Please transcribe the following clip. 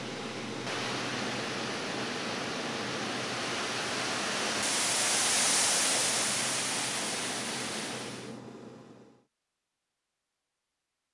(no speech)